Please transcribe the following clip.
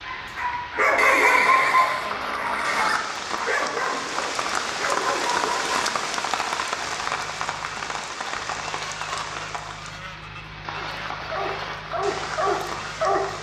(no speech)